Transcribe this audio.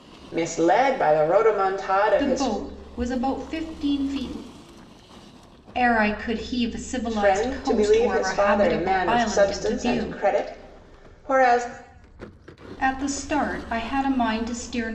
Misled by the rhodomontade of his... The boat was about 15 feet ere I could heave a civilized friend to believe his father a man of substance and credit, whereas... At the start, I had a mind to steer